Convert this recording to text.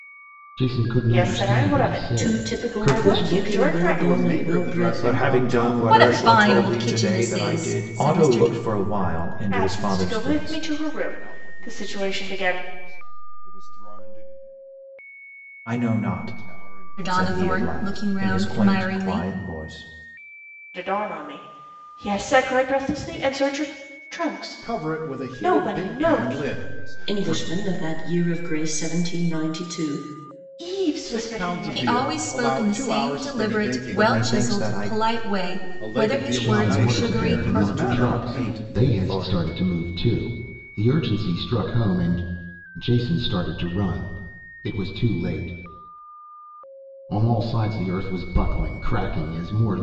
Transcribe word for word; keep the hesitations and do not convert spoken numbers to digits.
Jason couldn't Yes, and I would have two typical levels. If you're trying to But having done what, what Ursula told me today that I did, Otto looked for a while into his father's face. Go with me to her room. The situation began. I know not. Donathorn, looking round admiringly. Quiet voice. To dawn on me. Yes, said cried breathlessly, and search your trunks. Cover it with a huge Nobody knows. Lid. Englishman of that year of grace seventeen ninety-two. Eves whispered. He always spoke in the same deliberate, well-chiseled, polite way, whether his words were sugary or dry. They had started to move too. The urgency struck home, and Jason started to run. It was too late. On all sides the earth was buckling, cracking as more